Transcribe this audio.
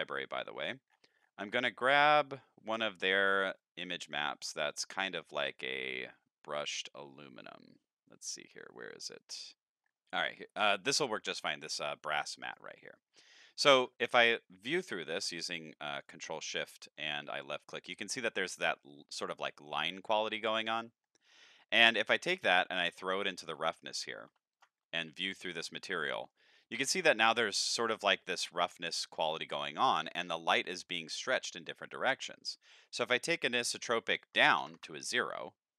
library, by the way. I'm going to grab one of their image maps that's kind of like a brushed aluminum. Let's see here. Where is it? All right. This will work just fine. This brass mat right here. So if I view through this using Control-Shift and I left-click, you can see that there's that sort of like line quality going on. And if I take that and I throw it into the roughness here and view through this material, you can see that now there's sort of like this roughness quality going on, and the light is being stretched in different directions. So if I take anisotropic down to a 0,